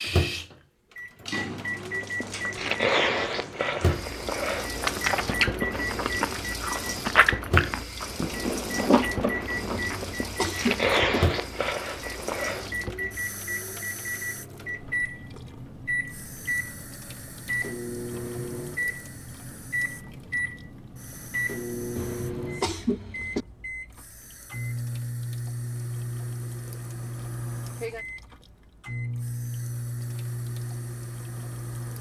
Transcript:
Hey guys.